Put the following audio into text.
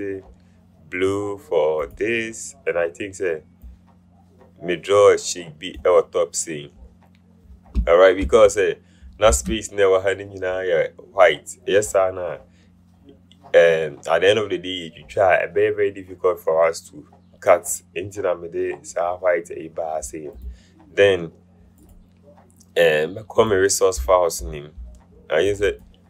blue for this, and I think me draw should be our top scene. Alright, because that space never had any white. Yes, I know. And at the end of the day, you try very, very difficult for us to cut into the white a bar saying. Then come a resource files name. I use it